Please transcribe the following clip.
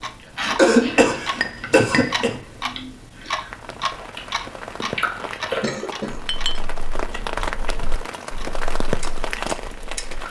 (no speech)